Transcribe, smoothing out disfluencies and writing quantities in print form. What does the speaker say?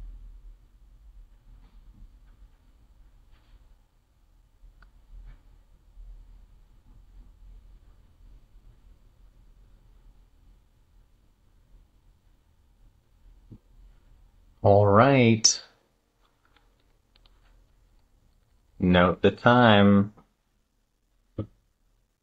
All right. Note the time.